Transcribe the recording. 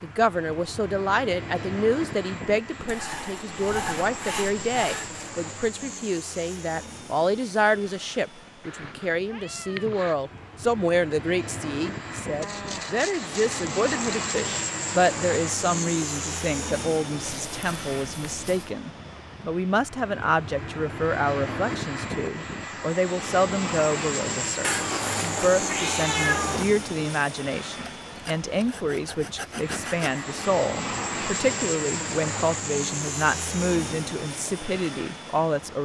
The governor was so delighted at the news that he begged the prince to take his daughter to wife that very day, but the prince refused, saying that all he desired was a ship which would carry him to see the world. "Somewhere in the great sea," he said, "there exists a golden-headed fish." But there is some reason to think that old Mrs. Temple was mistaken. But we must have an object to refer our reflections to, or they will seldom go below the surface, birth the sentiments dear to the imagination, and inquiries which expand the soul, particularly when cultivation has not smoothed into insipidity all its